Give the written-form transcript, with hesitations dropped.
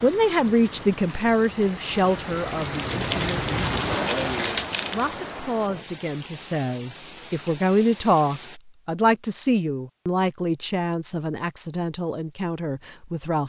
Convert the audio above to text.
When they had reached the comparative shelter of the Moffat paused again to say, "If we're going to talk, I'd like to see you." Likely chance of an accidental encounter with Ralph